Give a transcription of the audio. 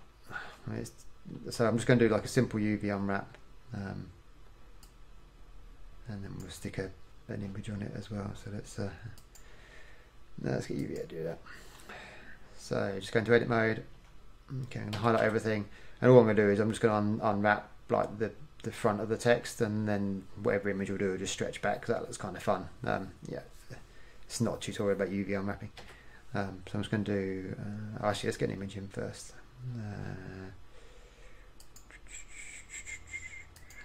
So I'm just going to do like a simple UV unwrap, and then we'll stick an image on it as well. So let's get UV to do that. So just going to edit mode. Okay, I'm going to highlight everything, and all I'm going to do is I'm just going to unwrap like the front of the text, and then whatever image we'll do will just stretch back, because that looks kind of fun. Yeah, it's not a tutorial about UV unwrapping. So I'm just going to do, actually let's get an image in first.